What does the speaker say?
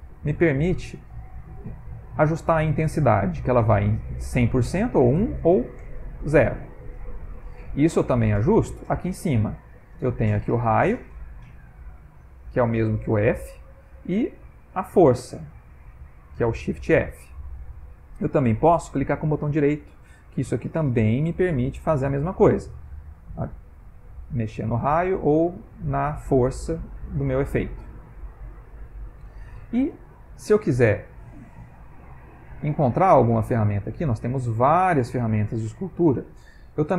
me permite ajustar a intensidade, que ela vai em 100% ou 1 ou 0. Isso eu também ajusto aqui em cima. Eu tenho aqui o raio, que é o mesmo que o F, e a força, que é o Shift F. Eu também posso clicar com o botão direito, que isso aqui também me permite fazer a mesma coisa. Mexer no raio ou na força do meu efeito. E se eu quiser encontrar alguma ferramenta aqui, nós temos várias ferramentas de escultura. Eu também